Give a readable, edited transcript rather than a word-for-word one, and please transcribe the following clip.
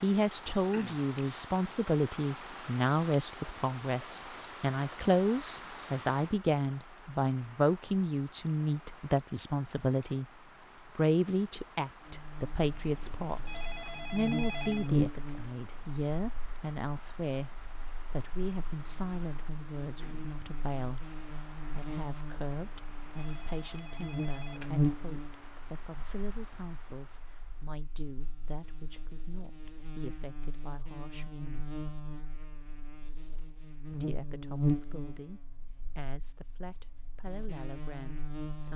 He has told you the responsibility now rests with Congress, and I close, as I began, by invoking you to meet that responsibility, bravely to act the patriot's part. And then we'll see the efforts made here and elsewhere, but we have been silent when words would not avail, and have curbed an impatient temper, and hoped that conciliable counsels might do that which could not be effected by harsh means. At the top of the building, as the flat parallelogram